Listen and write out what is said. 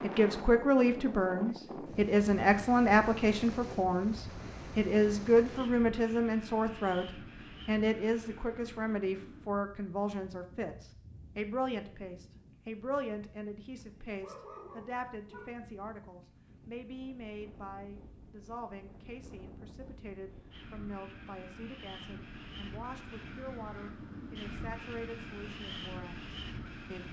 It gives quick relief to burns. It is an excellent application for corns. It is good for rheumatism and sore throat, and it is the quickest remedy for convulsions or fits. A brilliant paste. A brilliant and adhesive paste adapted to fancy articles may be made by dissolving casein precipitated from milk by acetic acid and washed with pure water in a saturated solution of borax.